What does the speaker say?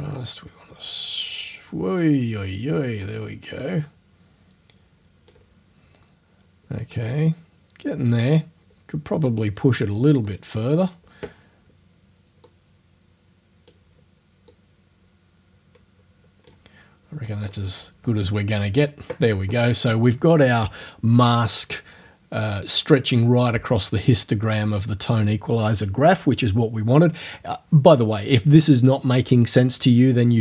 else do we want to... there we go. Okay, getting there. Could probably push it a little bit further. I reckon that's as good as we're going to get. There we go. So we've got our mask stretching right across the histogram of the tone equalizer graph, which is what we wanted. By the way, if this is not making sense to you, then you